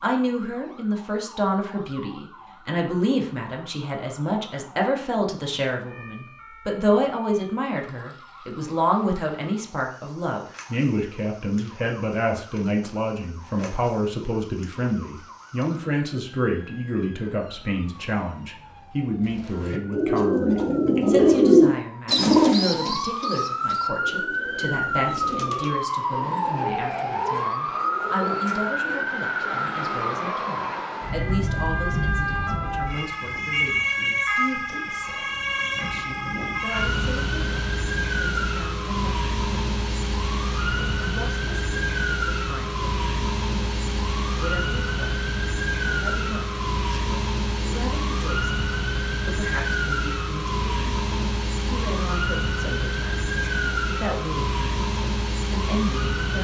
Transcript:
I knew her in the first dawn of her beauty, and I believe, madam, she had as much as ever fell to the share of a woman. But though I always admired her, it was long without any spark of love. The English captain had but asked a night's lodging from a power supposed to be friendly. Young Francis Drake eagerly took up Spain's challenge. He would meet the raid with counter-raid. Since you desire, madam, to know the particulars of my courtship to that best and dearest of women whom I afterwards married, I will endeavor to recollect them as well as I can, at least all those incidents which are most worth relating to you. Do you think, sir, said she, that I was so ignorant as to have a notion of what took place? Most possibly, replied Ferdinand, whatever it was, as I did not think you so, rather rejoicing, or perhaps even deeply interfering. He ran on for a considerable time in this manner, without waiting for an answer, and ended in declaring